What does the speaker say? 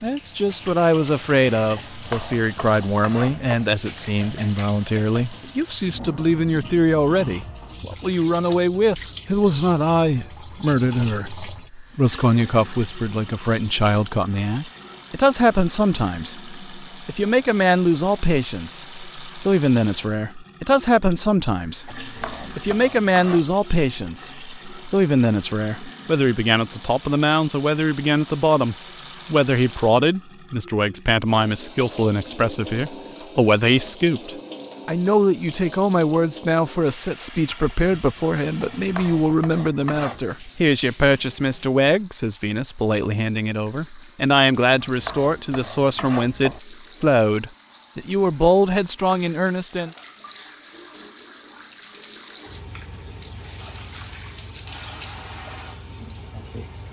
That's just what I was afraid of, Porphyry cried warmly, and as it seemed, involuntarily. You've ceased to believe in your theory already. What will you run away with? It was not I murdered her, Raskolnikov whispered like a frightened child caught in the act. It does happen sometimes. If you make a man lose all patience, though even then it's rare. It does happen sometimes. If you make a man lose all patience, though even then it's rare. Whether he began at the top of the mounds or whether he began at the bottom. Whether he prodded, Mr. Wegg's pantomime is skillful and expressive here, or whether he scooped. I know that you take all my words now for a set speech prepared beforehand, but maybe you will remember them after. Here's your purchase, Mr. Wegg, says Venus, politely handing it over, and I am glad to restore it to the source from whence it flowed. That you were bold, headstrong, and earnest, and... Okay.